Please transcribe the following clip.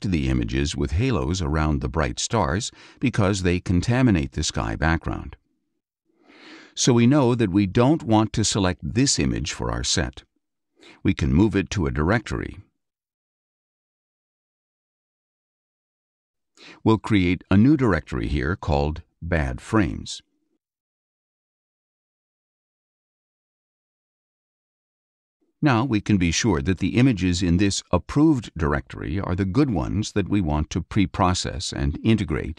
the images with halos around the bright stars because they contaminate the sky background. So we know that we don't want to select this image for our set. We can move it to a directory. We'll create a new directory here called Bad Frames. Now we can be sure that the images in this approved directory are the good ones that we want to pre-process and integrate